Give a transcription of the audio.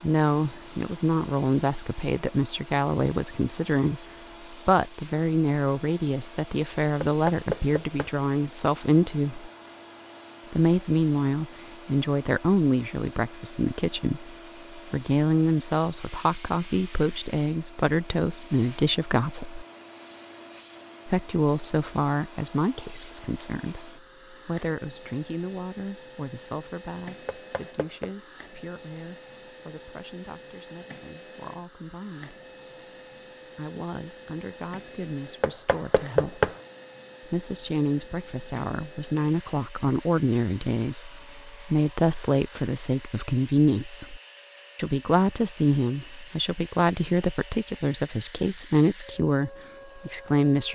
No, it was not Roland's escapade that Mr. Galloway was considering, but the very narrow radius that the affair of the letter appeared to be drawing itself into. The maids, meanwhile, enjoyed their own leisurely breakfast in the kitchen, regaling themselves with hot coffee, poached eggs, buttered toast, and a dish of gossip. Effectual so far as my case was concerned. Whether it was drinking the water, or the sulphur baths, the douches, the pure air, or the Prussian doctor's medicine, or all combined, I was, under God's goodness, restored to health. Mrs. Channing's breakfast hour was 9 o'clock on ordinary days, made thus late for the sake of convenience. I shall be glad to see him. I shall be glad to hear the particulars of his case and its cure, exclaimed Mr.